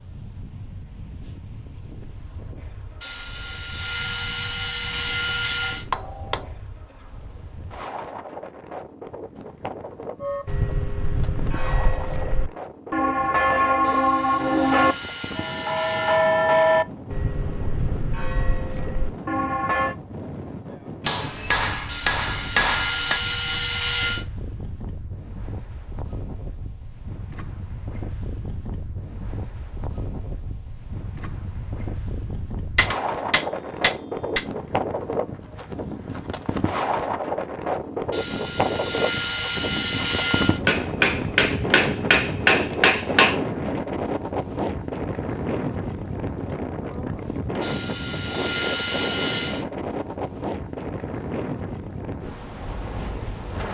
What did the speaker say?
(no speech)